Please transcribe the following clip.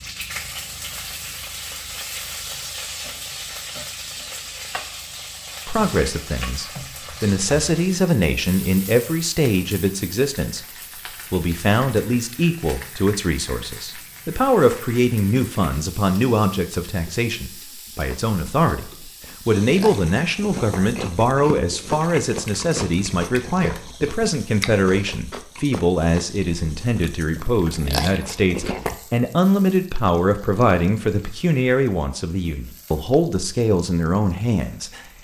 Progress of things. The necessities of a nation in every stage of its existence will be found at least equal to its resources. The power of creating new funds upon new objects of taxation, by its own authority, would enable the national government to borrow as far as its necessities might require. The present Confederation, feeble as it is intended to repose in the United States, an unlimited power of providing for the pecuniary wants of the Union, will hold the scales in their own hands